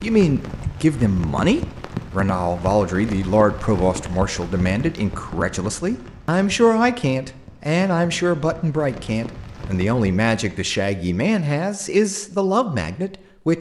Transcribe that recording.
You mean give them money? Renal Valdry, the Lord Provost Marshal, demanded incredulously. I'm sure I can't, and I'm sure Button Bright can't, and the only magic the Shaggy Man has is the love magnet,